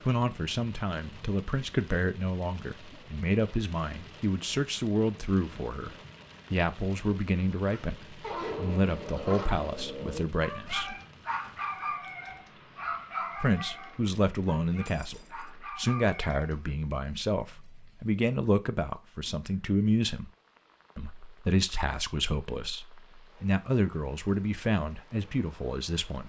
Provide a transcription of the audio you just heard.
went on for some time, till the prince could bear it no longer, and made up his mind he would search the world through for her. The apples were beginning to ripen, and lit up the whole palace with their brightness. The prince, who was left alone in the castle, soon got tired of being by himself, and began to look about for something to amuse him. That his task was hopeless, and that other girls were to be found as beautiful as this one.